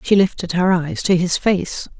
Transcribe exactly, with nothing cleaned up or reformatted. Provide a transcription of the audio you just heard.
She lifted her eyes to his face,